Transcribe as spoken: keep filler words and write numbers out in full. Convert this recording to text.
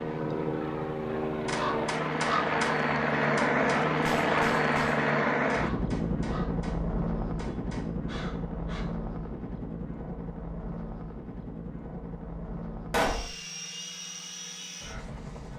(no speech)